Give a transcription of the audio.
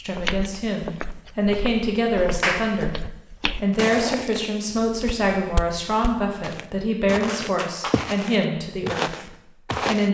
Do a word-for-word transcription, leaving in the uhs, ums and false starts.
Tristram against him, and they came together as the thunder. And there Sir Tristram smote Sir Sagramore a strong buffet that he bare his horse and him to the earth. And in